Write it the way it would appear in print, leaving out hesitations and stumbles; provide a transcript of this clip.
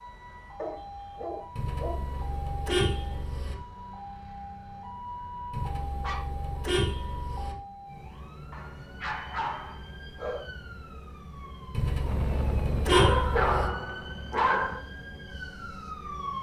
(no speech)